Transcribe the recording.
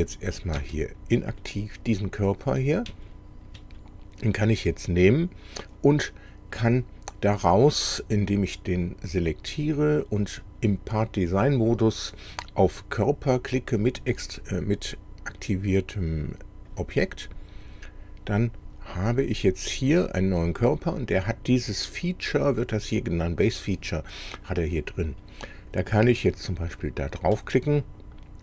Jetzt erstmal hier inaktiv diesen Körper hier. Den kann ich jetzt nehmen und kann daraus, indem ich den selektiere und im Part Design Modus auf Körper klicke mit aktiviertem Objekt, dann habe ich jetzt hier einen neuen Körper und der hat dieses Feature, wird das hier genannt, Base Feature, hat er hier drin. Da kann ich jetzt zum Beispiel da draufklicken